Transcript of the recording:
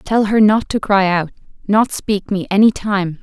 Tell her not to cry out, not speak me any time.